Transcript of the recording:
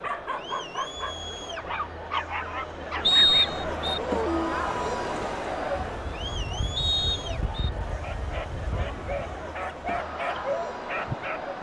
(no speech)